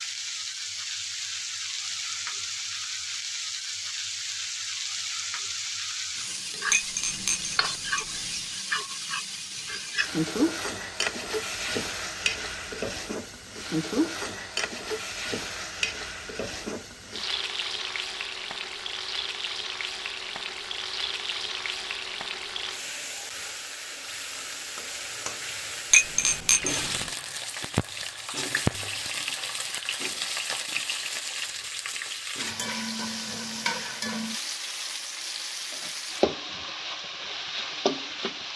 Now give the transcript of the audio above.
(no speech)